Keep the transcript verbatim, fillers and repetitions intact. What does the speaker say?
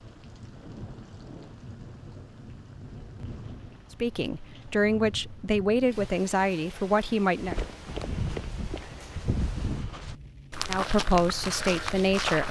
speaking, during which they waited with anxiety for what he might now propose to state the nature